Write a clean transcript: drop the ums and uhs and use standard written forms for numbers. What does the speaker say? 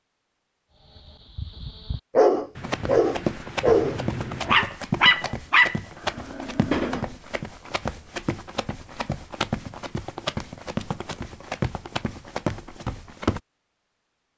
(no speech)